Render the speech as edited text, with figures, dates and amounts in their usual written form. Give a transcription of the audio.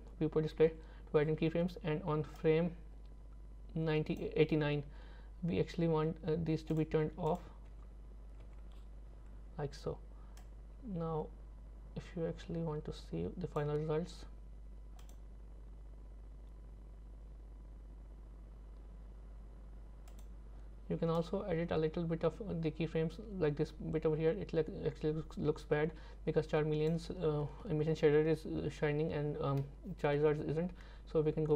viewport display providing keyframes, and on frame 89 we actually want these to be turned off like so. Now if you actually want to see the final results, you can also edit a little bit of the keyframes, like this bit over here. It actually looks bad because Charmeleon's emission shader is shining and Charizard's isn't, so we can go